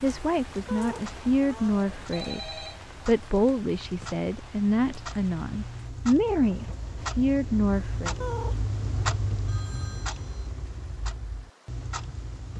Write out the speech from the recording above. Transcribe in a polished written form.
His wife was not afeard nor afraid, but boldly she said, and that anon, Mary, feared nor afraid.